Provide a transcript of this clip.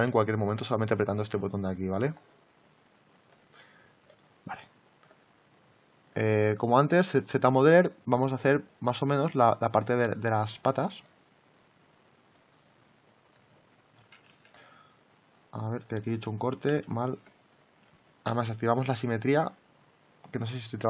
en cualquier momento solamente apretando este botón de aquí, ¿vale? Vale. Como antes, Z-Modeler, vamos a hacer más o menos la parte de las patas. A ver, que aquí he hecho un corte mal. Además, activamos la simetría, que no sé si estoy trabajando.